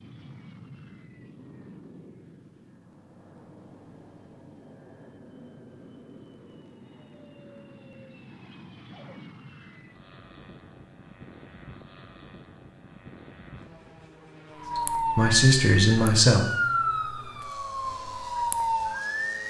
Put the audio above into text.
My sisters and myself.